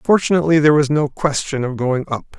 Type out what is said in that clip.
Fortunately, there was no question of going up.